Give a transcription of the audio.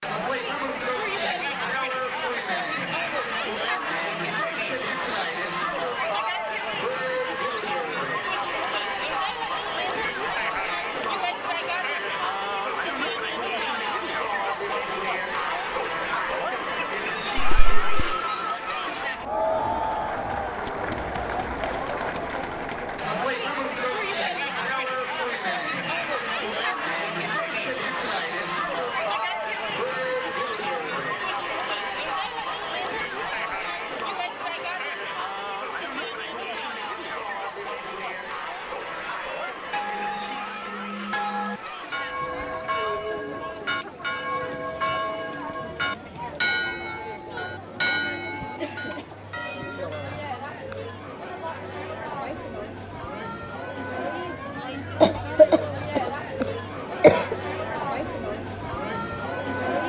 (no speech)